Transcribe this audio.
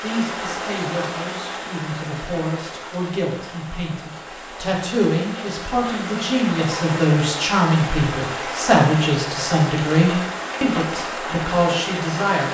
These estate workers, even to the poorest, were gilt and painted. Tattooing is part of the genius of those charming people, savages to some degree. Paint it because she desired